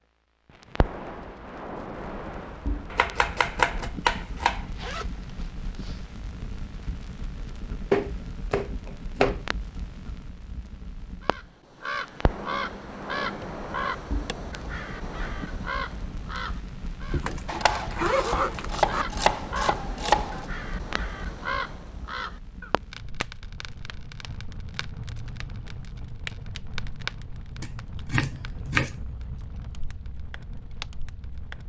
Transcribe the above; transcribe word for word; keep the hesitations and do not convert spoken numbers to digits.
(no speech)